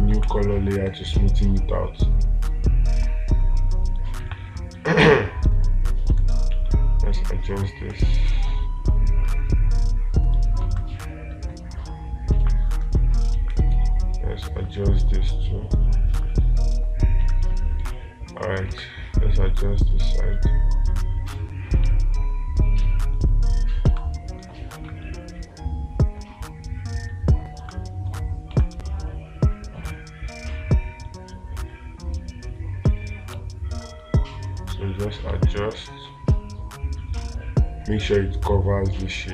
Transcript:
nude color layer to smoothen it out. Let's adjust this. Let's adjust this too. Alright, let's adjust this side. So just adjust. Make sure it covers the shape.